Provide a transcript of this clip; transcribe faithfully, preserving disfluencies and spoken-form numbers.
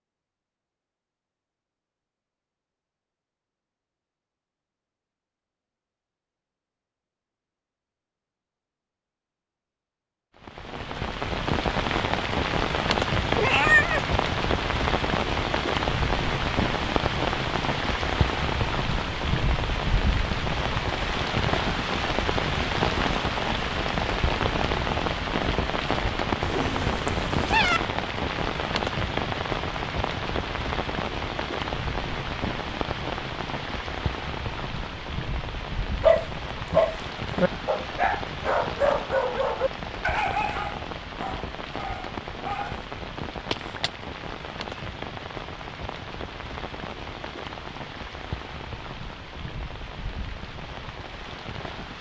(no speech)